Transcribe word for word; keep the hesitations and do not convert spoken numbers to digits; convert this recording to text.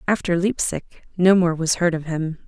After Leipzig, no more was heard of him.